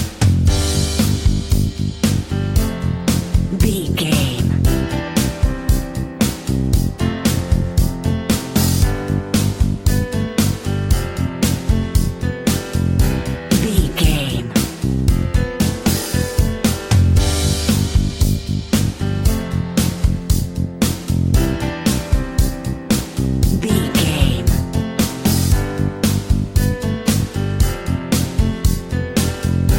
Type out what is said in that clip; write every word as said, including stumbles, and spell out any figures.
(no speech)